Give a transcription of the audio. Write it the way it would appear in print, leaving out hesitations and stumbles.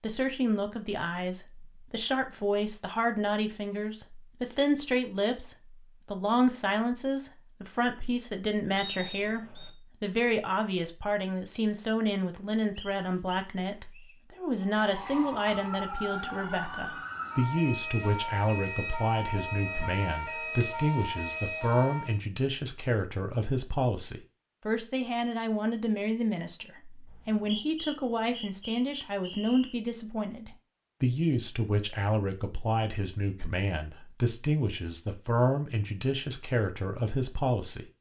the searching look of the eyes, the sharp voice, the hard knotty fingers, the thin straight lips, the long silences, the front piece that didn't match her hair, the very obvious parting that seemed sewn in with linen thread on black net. There was not a single item that appealed to Rebecca. The use to which Alaric applied his new command distinguishes the firm and judicious character of his policy. First they had it I wanted to marry the minister, and when he took a wife in Standish I was known to be disappointed. The use to which Alaric applied his new command distinguishes the firm and judicious character of his policy.